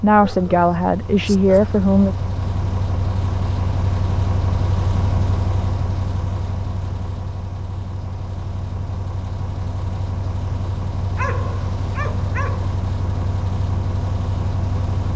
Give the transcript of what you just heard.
"Now," said Galahad, "is she here for whom the